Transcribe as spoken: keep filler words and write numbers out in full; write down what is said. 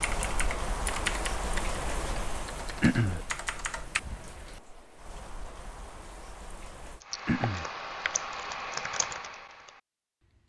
(no speech)